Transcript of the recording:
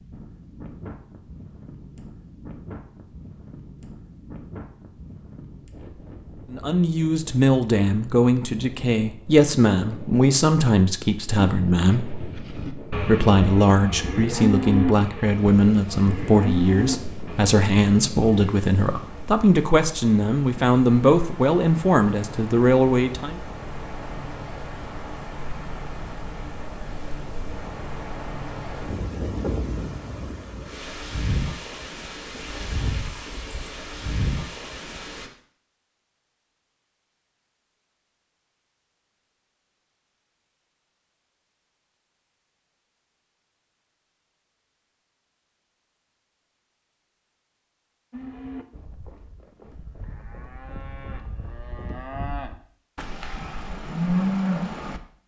An unused mill dam going to decay. Yes, ma'am, we sometimes keeps tavern, ma'am, replied a large, greasy-looking black-haired woman of some 40 years, as her hands folded within her. Stopping to question them, we found them both well informed as to the railway time.